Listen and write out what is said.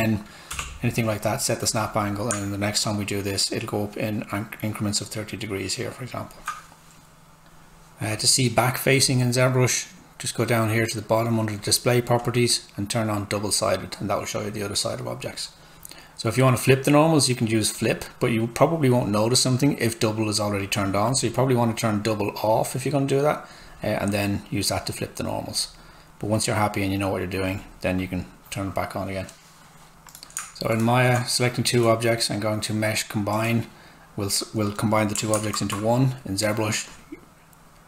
and anything like that, set the snap angle, and then the next time we do this, it'll go up in increments of 30 degrees here, for example. To see back facing in ZBrush, just go down here to the bottom under display properties and turn on double-sided, and that will show you the other side of objects. So if you want to flip the normals, you can use flip, but you probably won't notice something if double is already turned on. So you probably want to turn double off if you're going to do that, and then use that to flip the normals. But once you're happy and you know what you're doing, then you can turn it back on again. So in Maya, selecting two objects and going to mesh combine, we'll combine the two objects into one. In ZBrush,